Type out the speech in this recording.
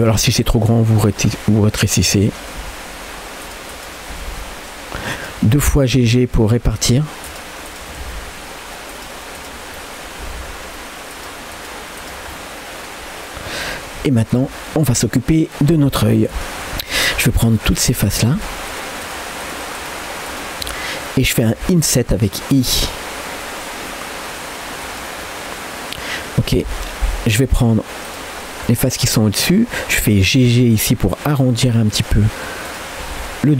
Alors si c'est trop grand, vous rétrécissez. 2 fois GG pour répartir. Et maintenant, on va s'occuper de notre œil. Je vais prendre toutes ces faces là. Et je fais un inset avec I. Ok, je vais prendre les faces qui sont au-dessus. Je fais GG ici pour arrondir un petit peu le